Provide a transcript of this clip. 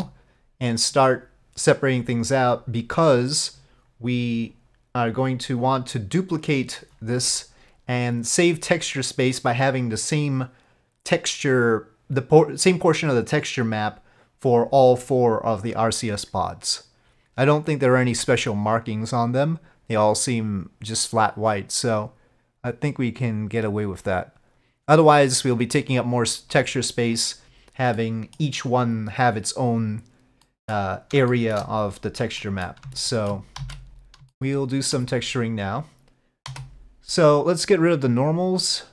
and start separating things out, because we are going to want to duplicate this and save texture space by having the same texture, same portion of the texture map for all 4 of the RCS pods. I don't think there are any special markings on them. They all seem just flat white, so I think we can get away with that. Otherwise, we'll be taking up more texture space, having each one have its own area of the texture map. So we'll do some texturing now. So let's get rid of the normals.